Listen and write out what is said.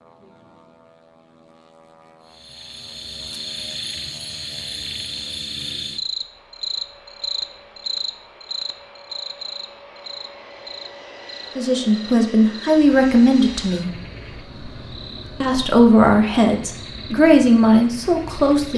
Physician who has been highly recommended to me. Passed over our heads, grazing mine so closely